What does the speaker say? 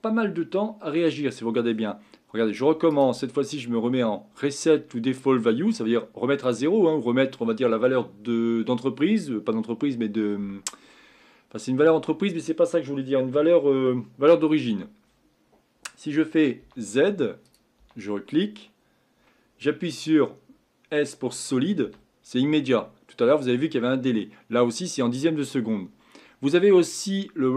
pas mal de temps à réagir si vous regardez bien. Regardez, je recommence, cette fois-ci je me remets en Reset to Default Value, ça veut dire remettre à zéro, ou remettre, on va dire, la valeur d'entreprise, pas d'entreprise, mais de... Enfin, c'est une valeur entreprise, mais c'est pas ça que je voulais dire, une valeur d'origine. Si je fais Z, je reclique, j'appuie sur S pour solide, c'est immédiat. Tout à l'heure, vous avez vu qu'il y avait un délai. Là aussi, c'est en dixième de seconde. Vous avez aussi le